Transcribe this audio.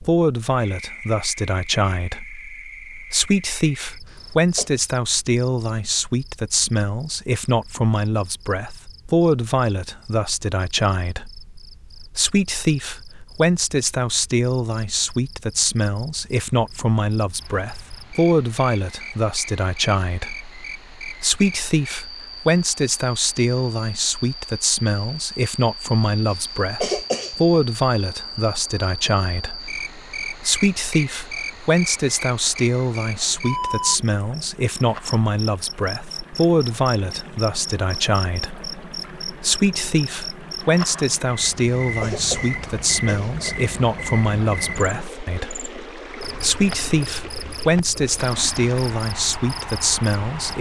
Forward, violet, thus did I chide. Sweet thief, whence didst thou steal thy sweet that smells, if not from my love's breath? Forward, violet, thus did I chide. Sweet thief, whence didst thou steal thy sweet that smells, if not from my love's breath? Forward, violet, thus did I chide. Sweet thief, whence didst thou steal thy sweet that smells, if not from my love's breath? Forward, violet, thus did I chide. Sweet thief, whence didst thou steal thy sweet that smells, if not from my love's breath? Forward, violet, thus did I chide. Sweet thief, whence didst thou steal thy sweet that smells, if not from my love's breath? Sweet thief, whence didst thou steal thy sweet that smells,